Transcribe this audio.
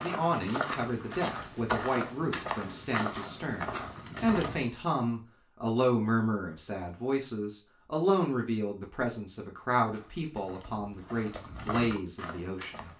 The awnings covered the deck with a white roof from stem to stern, and a faint hum, a low murmur of sad voices, alone revealed the presence of a crowd of people upon the great blaze of the ocean.